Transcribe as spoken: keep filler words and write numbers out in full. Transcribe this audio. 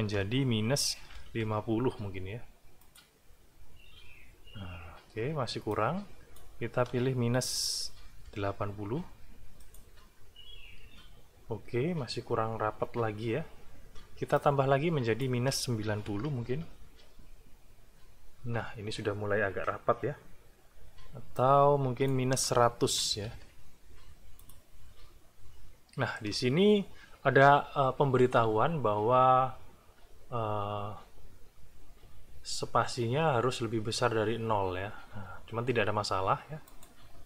menjadi minus lima puluh mungkin ya. Nah, oke, masih kurang. Kita pilih minus delapan puluh. Oke, masih kurang rapat lagi ya. Kita tambah lagi menjadi minus sembilan puluh mungkin. Nah, ini sudah mulai agak rapat ya. Atau mungkin minus seratus ya. Nah, di sini ada uh, pemberitahuan bahwa uh, spasinya harus lebih besar dari nol ya. Nah, cuman tidak ada masalah ya.